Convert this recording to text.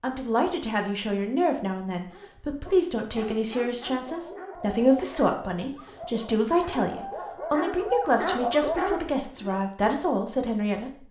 I'm delighted to have you show your nerve now and then, but please don't take any serious chances. Nothing of the sort, Bunny. Just do as I tell you. Only bring your gloves to me just before the guests arrive, that is all, said Henrietta.